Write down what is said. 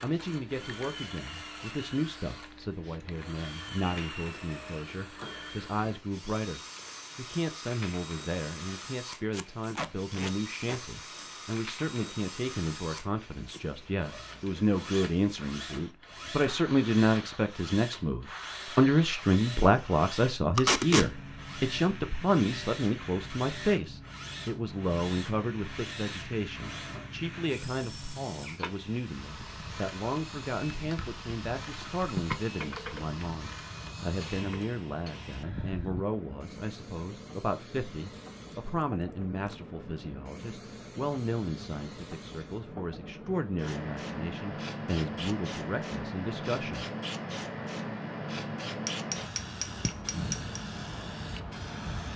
I'm itching to get to work again with this new stuff, said the white-haired man, nodding towards the enclosure. His eyes grew brighter. We can't send him over there, and we can't spare the time to build him a new shanty. And we certainly can't take him into our confidence just yet. There was no good answering Zoot, but I certainly did not expect his next move. Under his stringy black locks I saw his ear. It jumped upon me suddenly close to my face. It was low and covered with thick vegetation, chiefly a kind of palm that was new to me. That long-forgotten pamphlet came back with startling vividness to my mind. I had been a mere lad then, and Moreau was, I suppose, about 50, a prominent and masterful physiologist, well known in scientific circles for his extraordinary imagination and his brutal directness in discussion.